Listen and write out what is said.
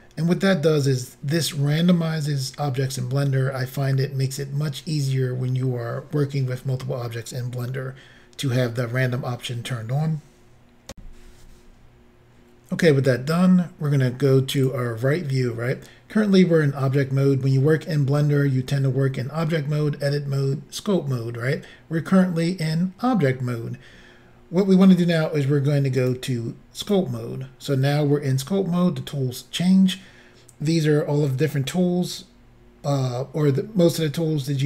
And what that does is this randomizes objects in Blender. I find it makes it much easier when you are working with multiple objects in Blender to have the random option turned on. Okay, with that done, we're going to go to our right view, right? Currently, we're in object mode. When you work in Blender, you tend to work in object mode, edit mode, scope mode, right? We're currently in object mode. What we want to do now is we're going to go to scope mode. So now we're in scope mode, the tools change. These are all of the different tools, most of the tools that